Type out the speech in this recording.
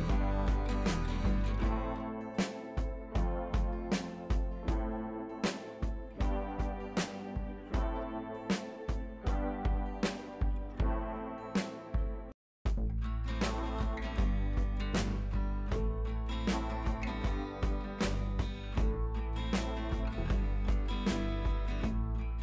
(no speech)